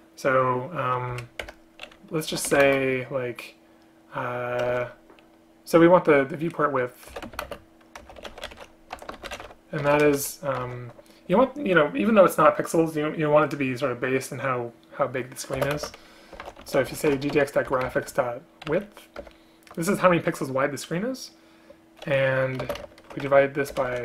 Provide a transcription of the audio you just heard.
So let's just say, like, so we want the viewport width, and that is, you want, even though it's not pixels, you want it to be sort of based on how big the screen is. So if you say ggx.graphics.width, this is how many pixels wide the screen is, and we divide this by